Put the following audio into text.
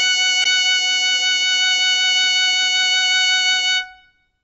(no speech)